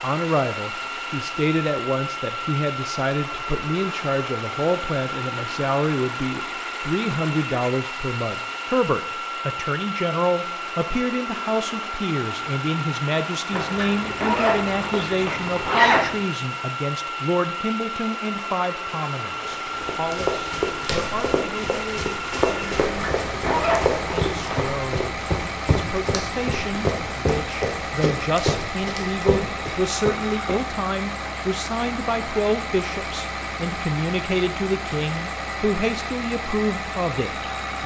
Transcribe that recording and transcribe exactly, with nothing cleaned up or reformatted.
On arrival, he stated at once that he had decided to put me in charge of the whole plant and that my salary would be three hundred dollars per month. Herbert, Attorney General, appeared in the House of Peers and in His Majesty's name entered an accusation of high treason against Lord Kimbleton and five commoners. Hollis, your arch-visionary, and strode. His protestation, which, though just and legal, was certainly ill-timed, was signed by twelve bishops and communicated to the king, who hastily approved of it.